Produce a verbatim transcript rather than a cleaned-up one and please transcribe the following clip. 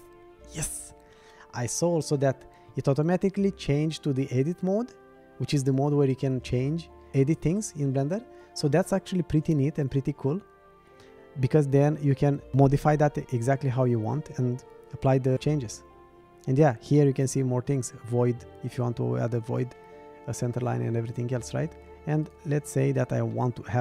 Yes! I saw also that it automatically changed to the edit mode, which is the mode where you can change, edit things in Blender. So that's actually pretty neat and pretty cool, because then you can modify that exactly how you want and apply the changes. And yeah, here you can see more things. Void, if you want to add a void, a center line and everything else, right? And let's say that I want to have